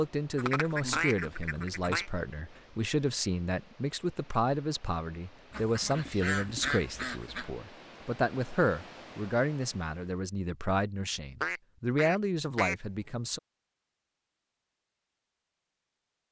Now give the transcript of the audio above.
looked into the innermost spirit of him and his life's partner, we should have seen that, mixed with the pride of his poverty, there was some feeling of disgrace that he was poor. But that with her, regarding this matter, there was neither pride nor shame. The realities of life had become so